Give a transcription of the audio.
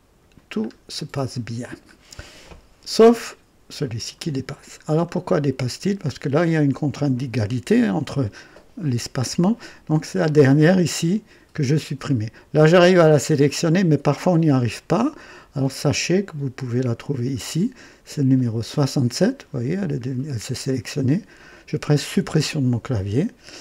tout se passe bien. Sauf celui-ci qui dépasse. Alors pourquoi dépasse-t-il? Parce que là, il y a une contrainte d'égalité entre l'espacement. Donc c'est la dernière ici que je supprimais. Là, j'arrive à la sélectionner, mais parfois on n'y arrive pas. Alors sachez que vous pouvez la trouver ici. C'est le numéro 67. Vous voyez, elle s'est sélectionnée. Je presse suppression de mon clavier.